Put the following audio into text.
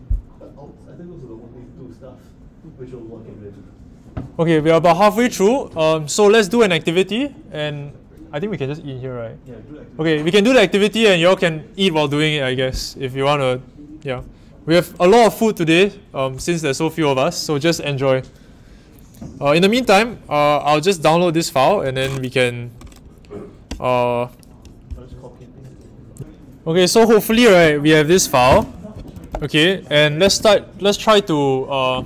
I think those are the only two stuff which will work in Revit. Okay, we are about halfway through. So let's do an activity, and I think we can just eat here, right? Yeah, do the activity. Okay, we can do the activity, and y'all can eat while doing it, I guess, if you want to. Yeah, we have a lot of food today, since there's so few of us. So just enjoy. In the meantime, I'll just download this file, and then we can. Okay, so hopefully, right, we have this file. Okay, and let's try to